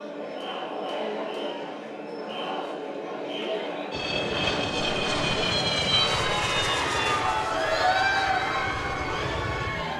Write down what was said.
(no speech)